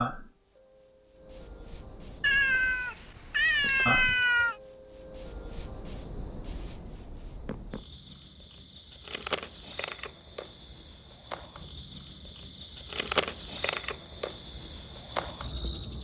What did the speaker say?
(no speech)